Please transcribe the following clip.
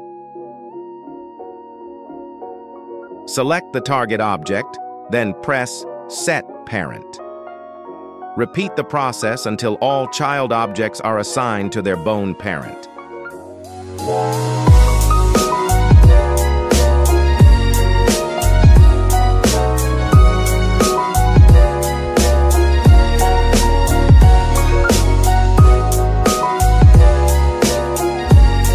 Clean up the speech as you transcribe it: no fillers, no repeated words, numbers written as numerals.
Select the target object, then press Set Parent. Repeat the process until all child objects are assigned to their bone parent.